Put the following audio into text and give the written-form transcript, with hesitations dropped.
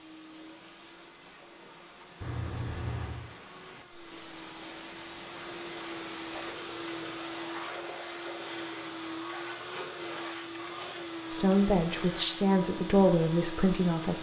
Stone bench which stands at the doorway of this printing office.